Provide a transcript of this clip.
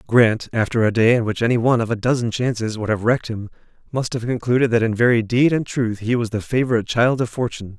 Grant, after a day in which any one of a dozen chances would have wrecked him, must have concluded that in very deed and truth he was the favorite child of fortune.